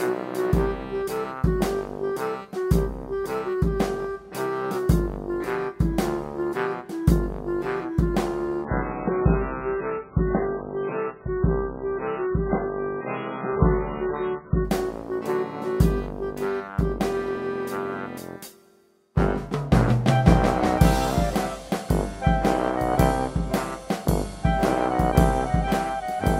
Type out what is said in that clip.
(no speech)